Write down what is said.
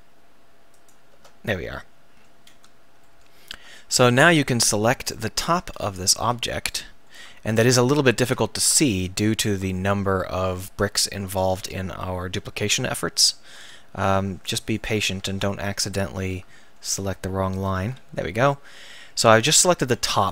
There we are. So now you can select the top of this object, and that is a little bit difficult to see due to the number of bricks involved in our duplication efforts. Just be patient and don't accidentally select the wrong line. There we go. So I've just selected the top